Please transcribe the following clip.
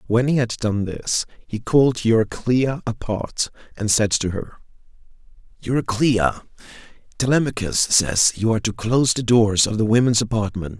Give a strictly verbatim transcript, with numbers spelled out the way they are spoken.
When he had done this, he called Euryclea apart and said to her, "Euryclea, Telemachus says you are to close the doors of the women's apartment